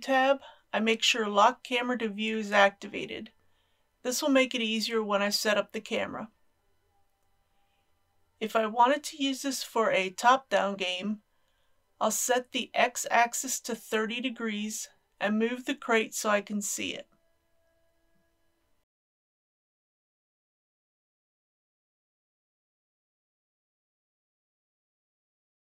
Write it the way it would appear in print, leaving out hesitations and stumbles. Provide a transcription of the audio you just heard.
tab, I make sure Lock Camera to View is activated. This will make it easier when I set up the camera. If I wanted to use this for a top-down game, I'll set the X-axis to 30 degrees and move the crate so I can see it.